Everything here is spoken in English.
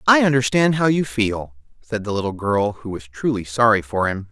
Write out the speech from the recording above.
"I understand how you feel," said the little girl, who was truly sorry for him.